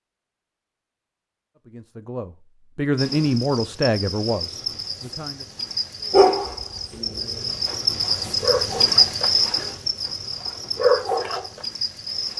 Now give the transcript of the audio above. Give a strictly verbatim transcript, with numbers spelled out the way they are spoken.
Up against the glow, bigger than any mortal stag ever was. The kind of...